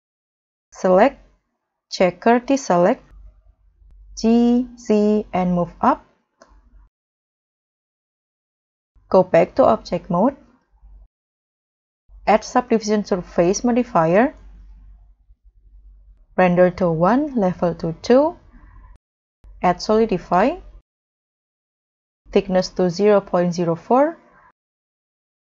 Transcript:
Select, checker deselect, G, Z, and move up. Go back to object mode. Add subdivision surface modifier. Render to 1, level to 2. Add solidify. Thickness to 0.04.